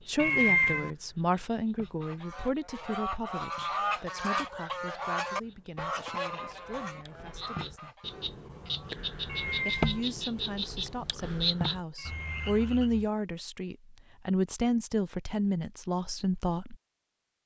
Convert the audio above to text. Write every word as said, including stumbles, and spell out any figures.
Shortly afterwards, Marfa and Grigori reported to Fyodor Pavlovich that Smerdlakov was gradually beginning to show an extraordinary fastidiousness. Yet he used sometimes to stop suddenly in the house, or even in the yard or street, and would stand still for ten minutes, lost in thought.